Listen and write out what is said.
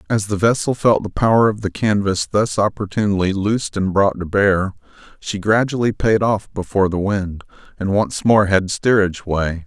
As the vessel felt the power of the canvas thus opportunely loosed and brought to bear, she gradually paid off before the wind, and once more had steerage way.